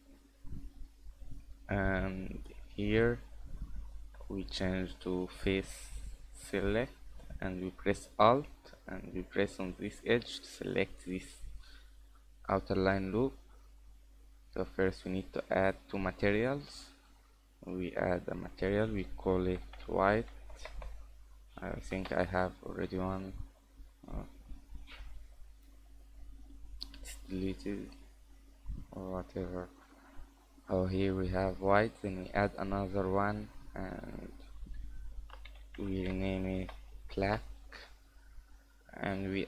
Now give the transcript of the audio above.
and here we change to face select, and we press Alt and we press on this edge to select this outer line loop. So first we need to add two materials. We add a material, we call it white. I think I have already one. It's deleted or whatever. Oh, here we have white, then we add another one and we rename it black, and we